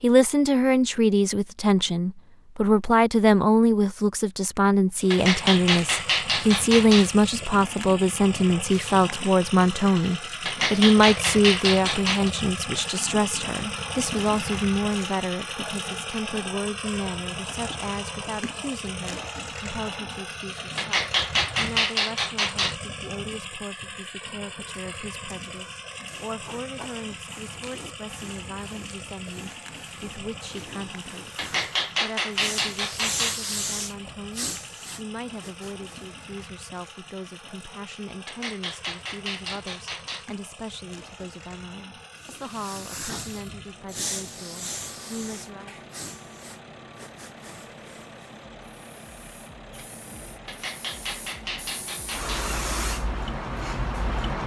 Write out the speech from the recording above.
He listened to her entreaties with attention, but replied to them only with looks of despondency and tenderness, concealing as much as possible the sentiments he felt towards Montoni, that he might soothe the apprehensions which distressed her. This was also the more inveterate because his tempered words and manner were such as, without accusing her, compelled her to excuse herself, and neither left nor helped with the odious portrait was the caricature of his prejudice, or afforded her an excuse for expressing the violent resentment with which she contemplated. Whatever were the weaknesses of Madame Montoni, she might have avoided to accuse herself with those of compassion and tenderness to the feelings of others, and especially to those of Emily. Across the hall, a person entered it by the great door, whom as her eyes...